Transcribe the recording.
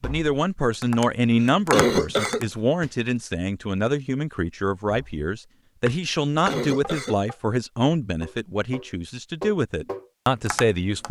But neither one person nor any number of persons is warranted in saying to another human creature of ripe years that he shall not do with his life for his own benefit what he chooses to do with it. Not to say the useful